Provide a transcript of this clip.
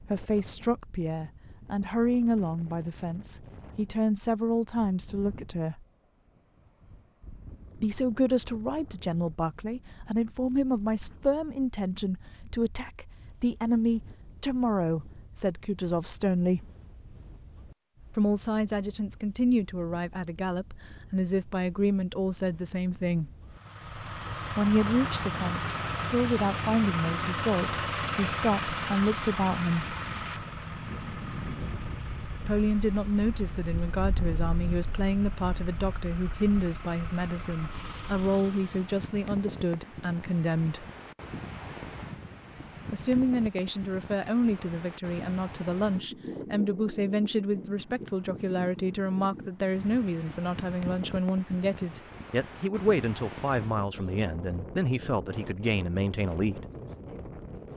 Her face struck Pierre, and hurrying along by the fence he turned several times to look at her. "Be so good as to ride to General Barclay and inform him of my firm intention to attack the enemy tomorrow," said Kutúzov sternly. From all sides adjutants continued to arrive at a gallop, and as if by agreement all said the same thing. When he had reached the fence, still without finding those he sought, he stopped and looked about him. Napoleon did not notice that in regard to his army he was playing the part of a doctor who hinders by his medicine, a role he so justly understood and condemned. Assuming the negation to refer only to the victory and not to the lunch, M. de Beausset ventured with respectful jocularity to remark that there is no reason for not having lunch when one can get it. Yet he would wait until 5 miles from the end, and then he felt that he could gain and maintain a lead.